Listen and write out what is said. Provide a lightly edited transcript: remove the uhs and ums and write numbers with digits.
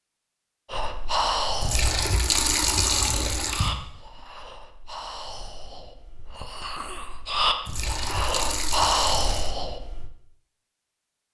(no speech)